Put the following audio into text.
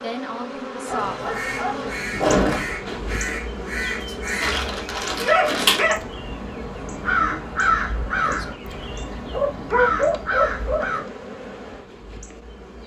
Then I'll put the sauce.